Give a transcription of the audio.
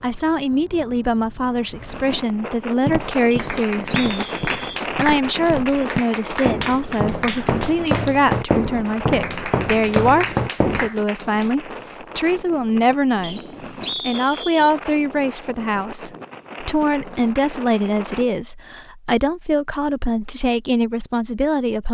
I saw immediately by my father's expression that the letter carried serious news, and I am sure Louis noticed it also, for he completely forgot to return my kick. "There you are," said Louis finally. "Teresa will never know." And off we all three raced for the house. Torn and desolated as it is, I don't feel called upon to take any responsibility upon